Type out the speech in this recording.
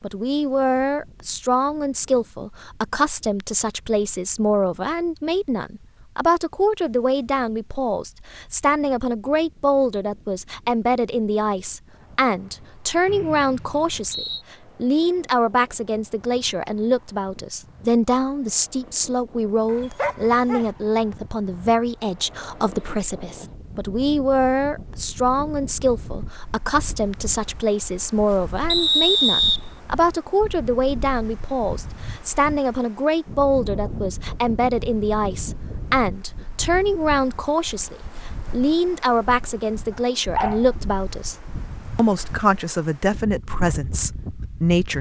But we were strong and skillful, accustomed to such places, moreover, and made none. About a quarter of the way down we paused, standing upon a great boulder that was embedded in the ice, and, turning round cautiously, leaned our backs against the glacier and looked about us. Then down the steep slope we rolled, landing at length upon the very edge of the precipice. But we were strong and skillful, accustomed to such places, moreover, and made none. About a quarter of the way down we paused, standing upon a great boulder that was embedded in the ice, and, turning round cautiously, leaned our backs against the glacier and looked about us. Almost conscious of a definite presence, nature